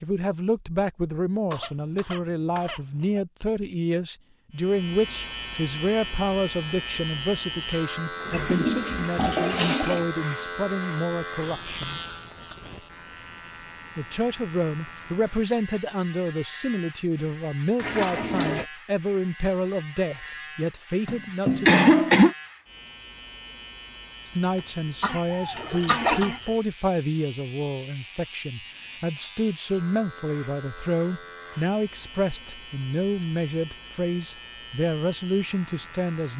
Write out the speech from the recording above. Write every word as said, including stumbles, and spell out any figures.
He would have looked back with remorse on a literary life of near thirty years, during which his rare powers of diction and versification had been systematically employed in spreading moral corruption. The Church of Rome he represented under the similitude of a milk-white hind ever in peril of death, yet fated not to die. Knights and squires who, through forty-five years of war and faction, had stood so manfully by the throne, now expressed in no measured phrase their resolution to stand as